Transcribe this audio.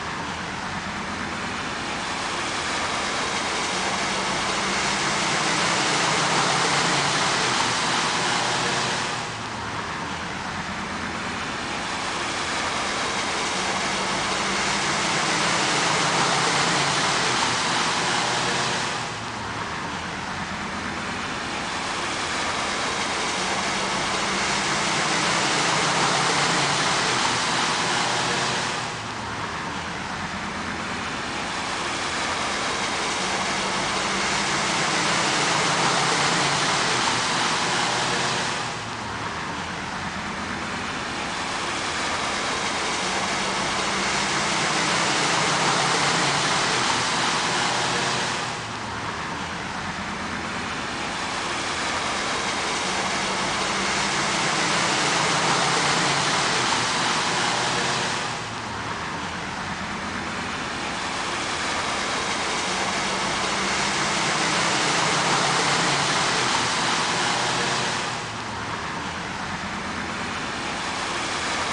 (no speech)